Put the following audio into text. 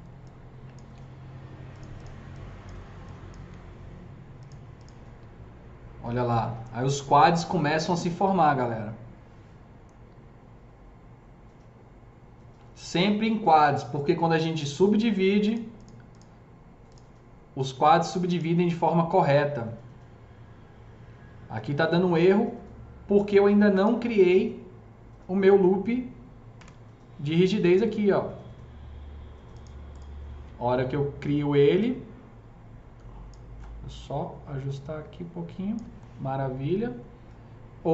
Olha lá, aí os quads começam a se formar, galera. Sempre em quads, porque quando a gente subdivide, os quads subdividem de forma correta. Aqui está dando um erro, porque eu ainda não criei o meu loop de rigidez aqui, ó. A hora que eu crio ele, só ajustar aqui um pouquinho, maravilha.